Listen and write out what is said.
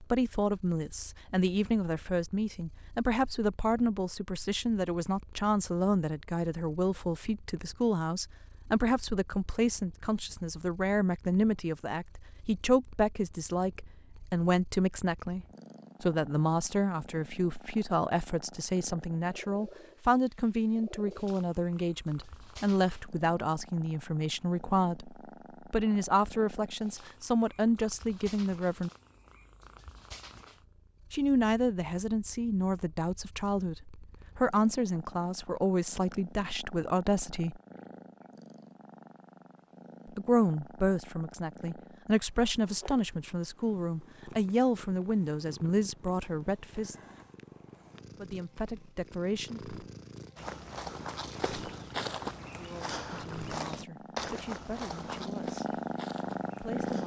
But he thought of Mliss, and the evening of their first meeting, and perhaps with a pardonable superstition that it was not chance alone that had guided her wilful feet to the schoolhouse, and perhaps with a complacent consciousness of the rare magnanimity of the act, he choked back his dislike and went to McSnagley. So that the master, after a few futile efforts to say something natural, found it convenient to recall another engagement, and left without asking the information required. But in his after-reflections, somewhat unjustly giving the Reverend, she knew neither the hesitancy nor the doubts of childhood. Her answers in class were always slightly dashed with audacity. A groan burst from McSnagley, an expression of astonishment from the schoolroom, a yell from the windows as Mliss brought her red fist, but the emphatic declaration, "But she's better than she was," placed the